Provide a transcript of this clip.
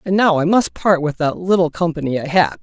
And now I must part with that little company I have.